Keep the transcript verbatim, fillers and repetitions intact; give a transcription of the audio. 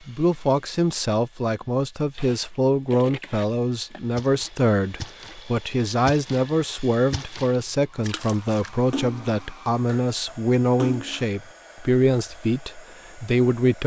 Blue Fox himself, like most of his full-grown fellows, never stirred, but his eyes never swerved for a second from the approach of that ominous, winnowing shape. Experienced feet, they would return